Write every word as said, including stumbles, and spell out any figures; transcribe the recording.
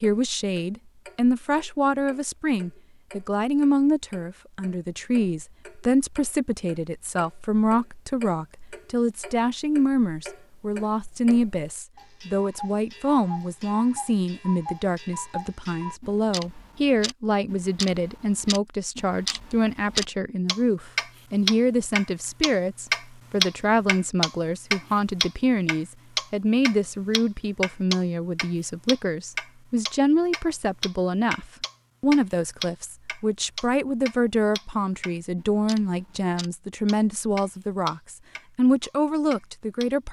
Here was shade, and the fresh water of a spring that, gliding among the turf under the trees, thence precipitated itself from rock to rock till its dashing murmurs were lost in the abyss, though its white foam was long seen amid the darkness of the pines below. Here light was admitted and smoke discharged through an aperture in the roof, and here the scent of spirits, for the traveling smugglers who haunted the Pyrenees had made this rude people familiar with the use of liquors, was generally perceptible enough. One of those cliffs, which, bright with the verdure of palm trees, adorn like gems the tremendous walls of the rocks, and which overlooked the greater part